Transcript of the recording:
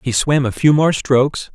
He swam a few more strokes,